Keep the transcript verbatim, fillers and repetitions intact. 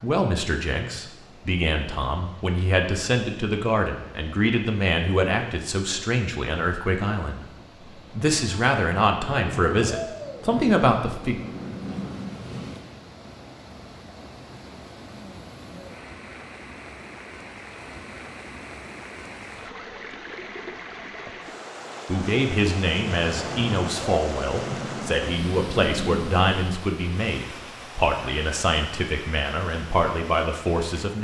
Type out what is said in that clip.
"Well, Mister Jenks," began Tom, when he had descended to the garden and greeted the man who had acted so strangely on Earthquake Island, "this is rather an odd time for a visit. Something about the fe- who gave his name as Enos Falwell, said he knew a place where diamonds could be made, partly in a scientific manner and partly by the forces of